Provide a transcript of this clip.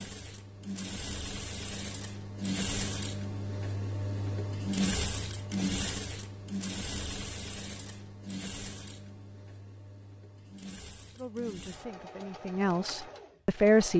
Little room to think of anything else. The Pharisee